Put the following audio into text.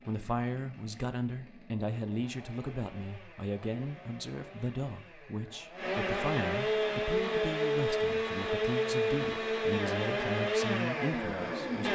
When the fire was got under, and I had leisure to look about me, I again observed the dog, which, at the fire, appeared to be resting from the fatigues of duty, and was led to make some inquiries respecting